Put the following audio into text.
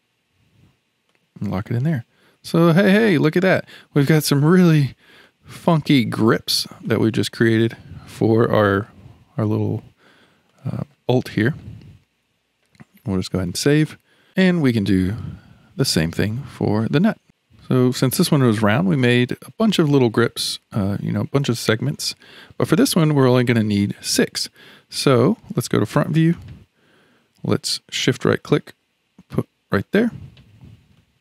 and lock it in there. So, hey, look at that. We've got some really funky grips that we just created for our little bolt here. We'll just go ahead and save, and we can do the same thing for the nut. So since this one was round, we made a bunch of little grips, a bunch of segments. But for this one, we're only going to need 6. So let's go to front view. Let's shift right click, put right there.